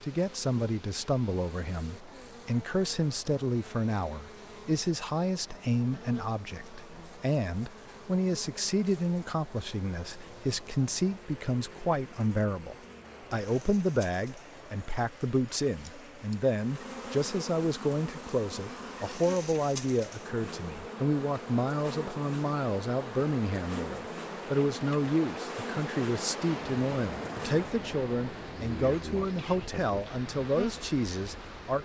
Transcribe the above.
To get somebody to stumble over him and curse him steadily for an hour is his highest aim and object, and when he has succeeded in accomplishing this, his conceit becomes quite unbearable. I opened the bag and packed the boots in, and then, just as I was going to close it, a horrible idea occurred to me, and we walked miles upon miles out Birmingham Road. But it was no use, the country was steeped in oil. Take the children and go to an hotel until those cheeses are